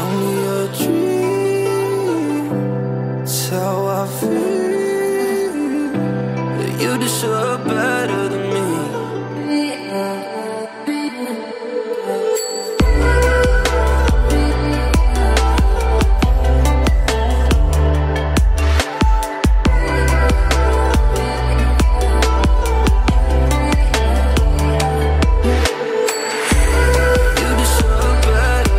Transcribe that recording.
Only a dream, it's how I feel. You deserve better than me.